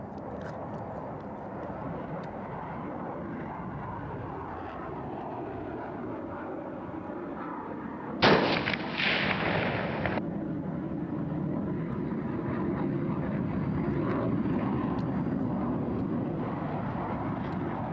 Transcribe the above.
(no speech)